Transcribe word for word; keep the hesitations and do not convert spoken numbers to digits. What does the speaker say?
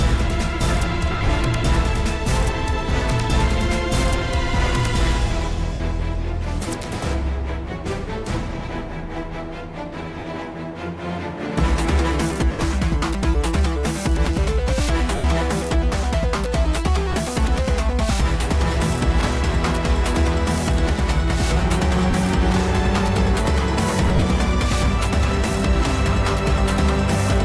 (no speech)